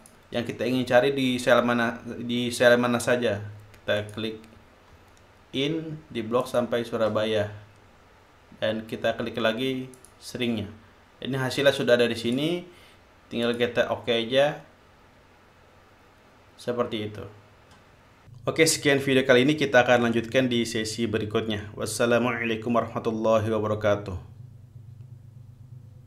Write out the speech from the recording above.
yang kita ingin cari di sel mana saja. Kita klik in di blok sampai Surabaya dan kita klik lagi stringnya. Ini hasilnya sudah ada di sini, tinggal kita oke aja seperti itu. Oke, sekian video kali ini, kita akan lanjutkan di sesi berikutnya. Wassalamualaikum warahmatullahi wabarakatuh.